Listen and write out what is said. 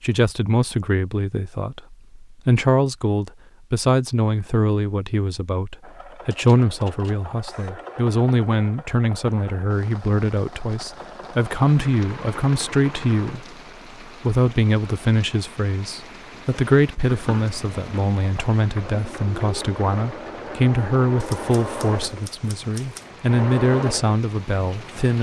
She jested most agreeably, they thought. And Charles Gould, besides knowing thoroughly what he was about, had shown himself a real hustler. It was only when, turning suddenly to her, he blurted out twice, "I've come to you, I've come straight to you," without being able to finish his phrase, that the great pitifulness of that lonely and tormented death in Costaguana came to her with the full force of its misery, and in mid-air the sound of a bell, thin